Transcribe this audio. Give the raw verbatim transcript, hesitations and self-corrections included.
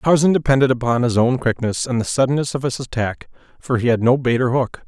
Tarzan depended upon his own quickness and the suddenness of his attack, for he had no bait or hook.